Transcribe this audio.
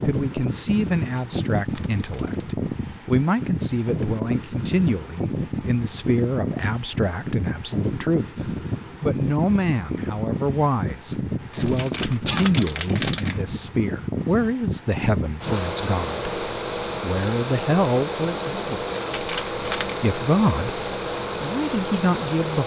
Could we conceive an abstract intellect, we might conceive it dwelling continually in the sphere of abstract and absolute truth. But no man, however wise, dwells continually in this sphere. Where is the heaven for its God? Where the hell for its devil? If God, why did he not give the